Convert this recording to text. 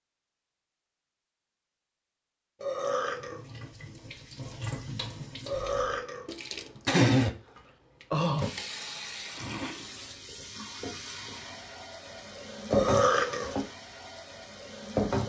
Oh.